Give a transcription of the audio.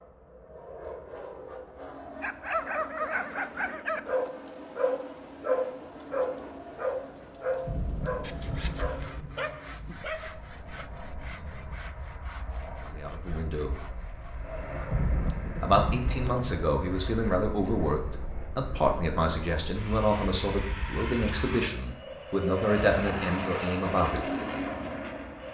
Out of the window. About 18 months ago, he was feeling rather overworked, and partly at my suggestion, he went off on a sort of roving expedition with no very definite end or aim about it.